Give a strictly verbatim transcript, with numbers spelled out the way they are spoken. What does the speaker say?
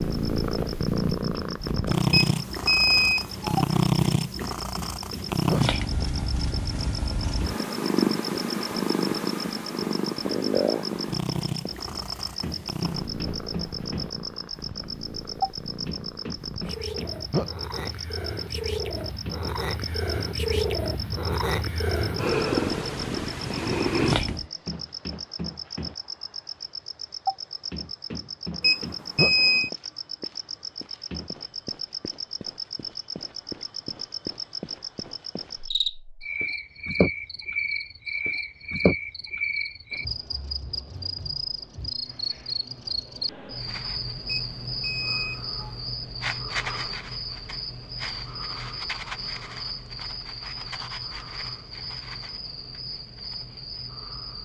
(no speech)